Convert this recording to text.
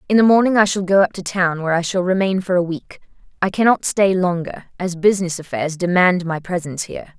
In the morning I shall go up to town, where I shall remain for a week. I cannot stay longer, as business affairs demand my presence here.